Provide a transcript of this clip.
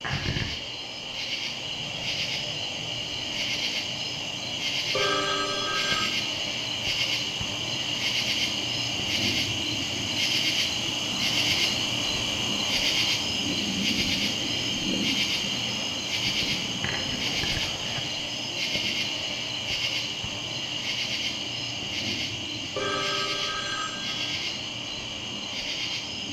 (no speech)